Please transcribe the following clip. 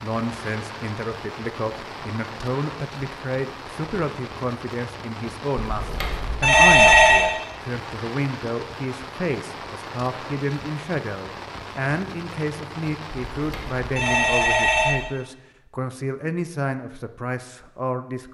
Nonsense, interrupted Lecoq in a tone that betrayed superlative confidence in his own muscle. Am I not here? Turned to the window, his face was half hidden in shadow, and in case of need he could, by bending over his papers, conceal any sign of surprise or discomfort.